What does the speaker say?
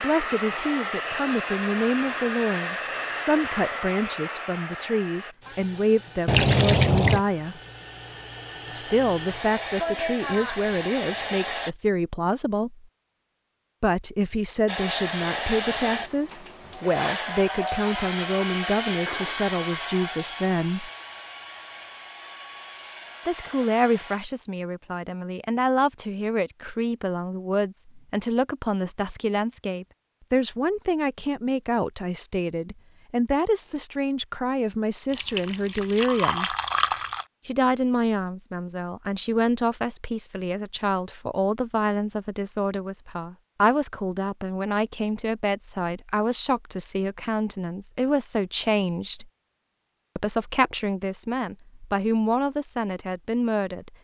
Blessed is he that cometh in the name of the Lord. Some cut branches from the trees and waved them before Uzziah. Still, the fact that the tree is where it is makes the theory plausible. But if he said they should not pay the taxes, well, they could count on the Roman governor to settle with Jesus then. "This cool air refreshes me," replied Emily, "and I love to hear it creep along the woods, and to look upon this dusky landscape." "There's one thing I can't make out," I stated, "and that is the strange cry of my sister in her delirium." "She died in my arms, mademoiselle, and she went off as peacefully as a child, for all the violence of her disorder was past. I was called up, and when I came to her bedside, I was shocked to see her countenance. It was so changed. The purpose of capturing this man, by whom one of the Senate had been murdered,